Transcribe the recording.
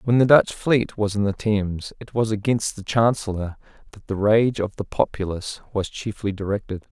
When the Dutch fleet was in the Thames, it was against the Chancellor that the rage of the populace was chiefly directed.